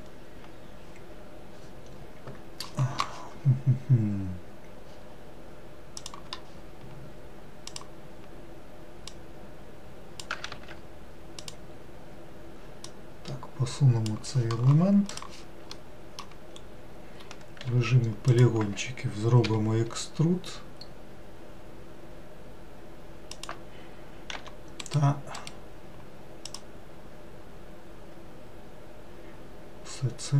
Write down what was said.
Так, посунемо цей елемент. В режимі полігончиків зробимо екструд та все це